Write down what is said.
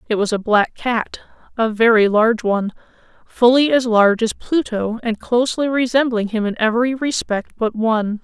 It was a black cat, a very large one, fully as large as Pluto and closely resembling him in every respect but one.